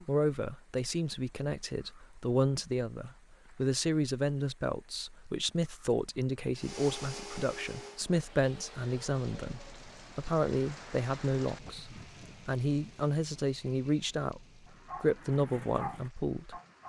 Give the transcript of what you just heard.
Moreover, they seem to be connected, the one to the other, with a series of endless belts, which Smith thought indicated automatic production. Smith bent and examined them. Apparently, they had no locks, and he unhesitatingly reached out, gripped the knob of one and pulled.